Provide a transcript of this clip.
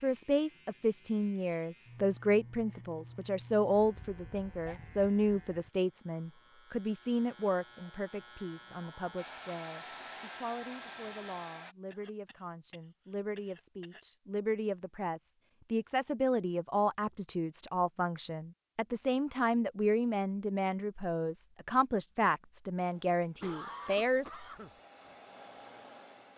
For a space of 15 years, those great principles which are so old for the thinker, so new for the statesman, could be seen at work in perfect peace on the public square. Equality before the law, liberty of conscience, liberty of speech, liberty of the press, the accessibility of all aptitudes to all function. At the same time that weary men demand repose, accomplished facts demand guarantee. Bears